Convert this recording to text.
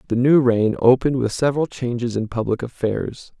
The new reign opened with several changes in public affairs.